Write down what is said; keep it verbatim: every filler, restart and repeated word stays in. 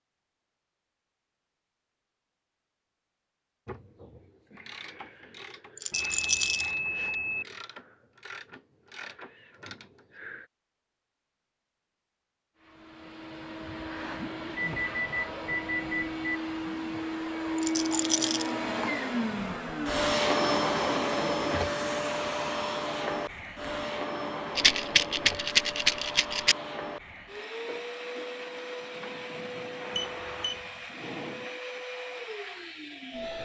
(no speech)